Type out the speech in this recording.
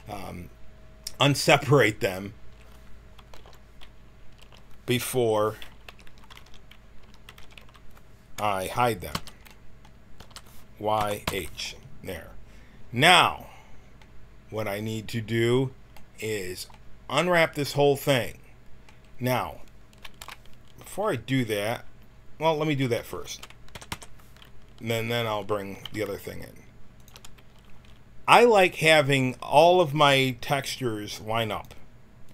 unseparate them before I hide them. YH. There. Now, what I need to do is unwrap this whole thing. Now, before I do that, well, let me do that first. And then I'll bring the other thing in. I like having all of my textures line up.